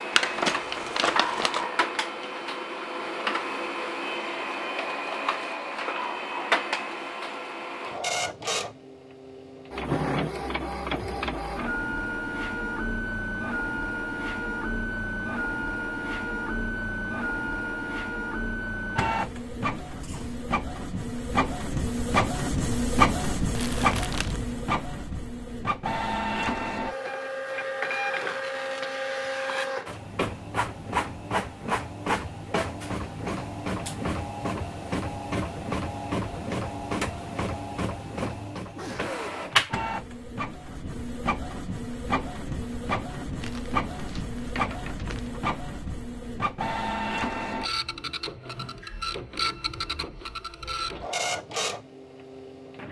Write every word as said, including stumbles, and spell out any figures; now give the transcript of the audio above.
(no speech)